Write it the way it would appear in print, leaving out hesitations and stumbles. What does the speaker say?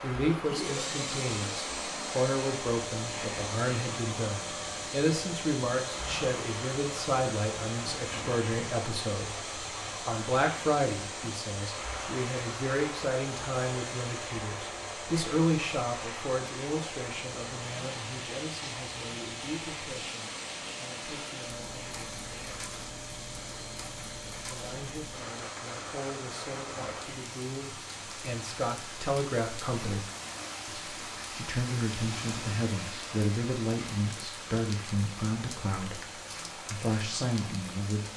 The leaf was instantaneous. Corner was broken, but the harm had been done. Innocent's remarks shed a vivid sidelight on this extraordinary episode. On Black Friday, he says, we had a very exciting time with Vindicators. This early shop affords an illustration of the manner in which Edison has made a deep impression on a personality. The line here when coal was sold out to the Gould and Scott Telegraph Company. She turned her attention to the heavens, where the vivid lightning started from cloud to cloud, and flashed silently over